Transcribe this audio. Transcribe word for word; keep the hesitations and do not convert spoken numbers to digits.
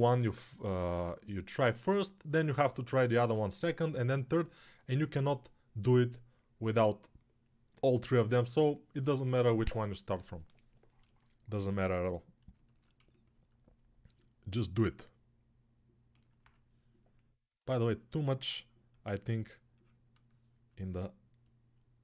one you uh, you try first, then you have to try the other one second, and then third, and you cannot do it without all three of them, so it doesn't matter which one you start from. Doesn't matter at all. Just do it. By the way, too much, I think, in the